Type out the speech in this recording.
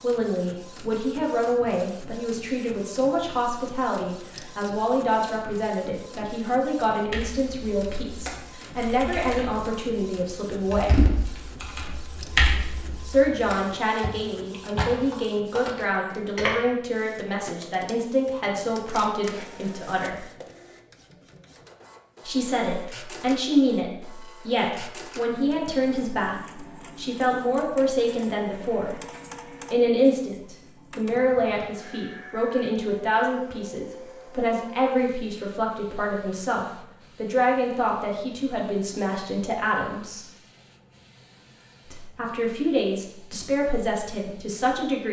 Willingly would he have run away, but he was treated with so much hospitality as Wali Dad's representative that he hardly got an instant's real peace, and never any opportunity of slipping away. Sir John chatted gaily until he gained good ground for delivering to her the message that instinct had so prompted him to utter. She said it, and she meant it. Yet, when he had turned his back, she felt more forsaken than before. In an instant, the mirror lay at his feet, broken into 1,000 pieces, but as every piece reflected part of himself, the dragon thought that he too had been smashed into atoms. After a few days, despair possessed him to such a degree